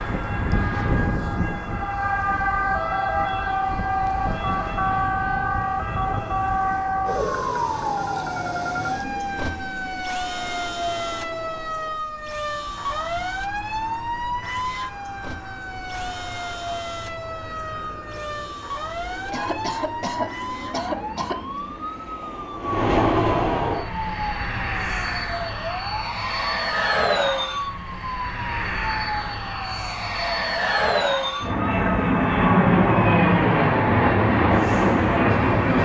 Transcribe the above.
(no speech)